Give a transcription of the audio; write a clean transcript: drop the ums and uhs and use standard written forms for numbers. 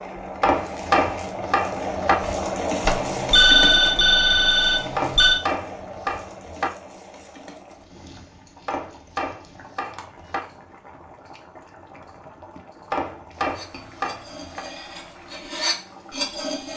(no speech)